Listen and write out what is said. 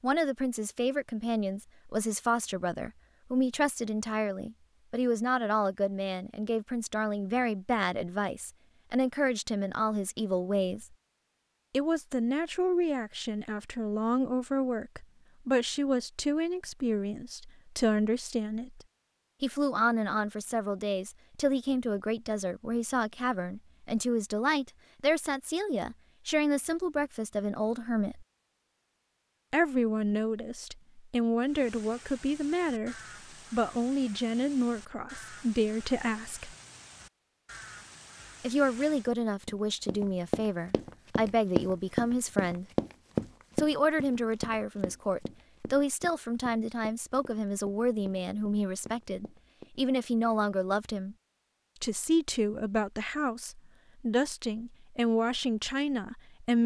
One of the prince's favorite companions was his foster brother, whom he trusted entirely, but he was not at all a good man and gave Prince Darling very bad advice and encouraged him in all his evil ways. It was the natural reaction after long overwork, but she was too inexperienced to understand it. He flew on and on for several days, till he came to a great desert where he saw a cavern, and to his delight, there sat Celia, sharing the simple breakfast of an old hermit. Everyone noticed and wondered what could be the matter, but only Janet Norcross dared to ask. If you are really good enough to wish to do me a favor, I beg that you will become his friend. So he ordered him to retire from his court, though he still from time to time spoke of him as a worthy man whom he respected, even if he no longer loved him. To see to about the house, dusting and washing china and